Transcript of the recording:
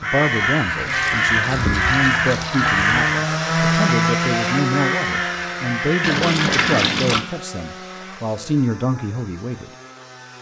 Barbara damsel, when she had them hands breadth deep in the water, pretended that there was no more water, and bade the one with the jug go and fetch them, while Señor Don Quixote waited.